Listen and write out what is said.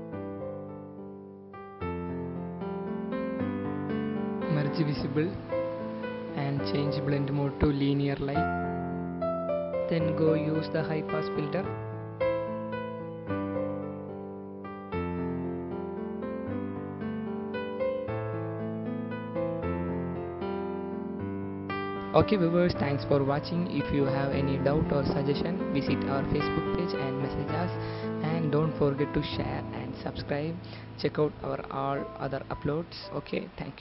Merge visible and change blend mode to linear light. Then go use the high pass filter. Okay viewers, thanks for watching. If you have any doubt or suggestion, visit our Facebook page and message us, and don't forget to share and subscribe. Check out our all other uploads. Okay, thank you.